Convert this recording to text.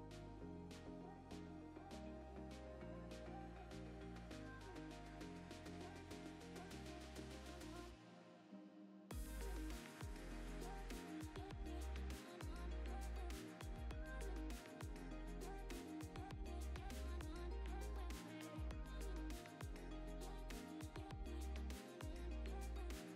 (no speech)